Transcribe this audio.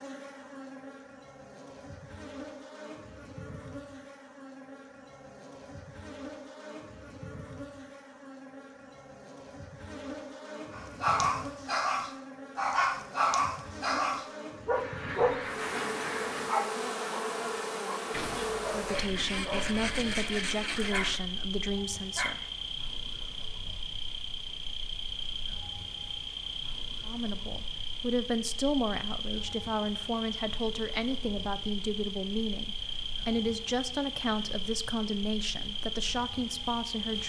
Interpretation is nothing but the objectivation of the dream sensor. Abominable would have been still more outraged if our informant had told her anything about the indubitable meaning, and it is just on account of this condemnation that the shocking spots in her